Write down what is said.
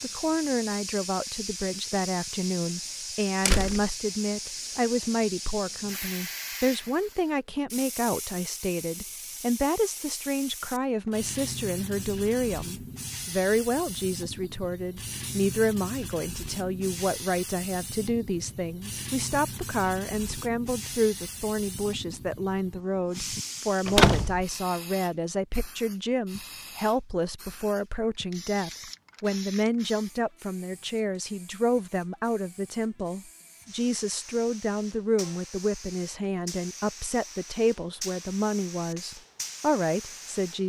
The coroner and I drove out to the bridge that afternoon, and I must admit, I was mighty poor company. "There's one thing I can't make out," I stated, "and that is the strange cry of my sister in her delirium." "Very well," Jesus retorted, "neither am I going to tell you what right I have to do these things." We stopped the car and scrambled through the thorny bushes that lined the road. For a moment I saw red as I pictured Jim, helpless before approaching death. When the men jumped up from their chairs, he drove them out of the temple. Jesus strode down the room with the whip in his hand and upset the tables where the money was. "All right," said Jesus.